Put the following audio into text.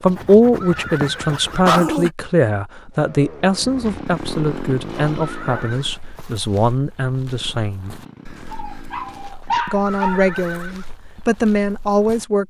from all which it is transparently clear that the essence of absolute good and of happiness is one and the same. Gone on regularly, but the man always worked